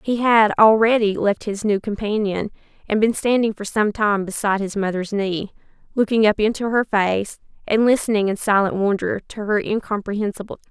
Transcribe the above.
He had already left his new companion and been standing for some time beside his mother's knee, looking up into her face and listening in silent wonder to her incomprehensible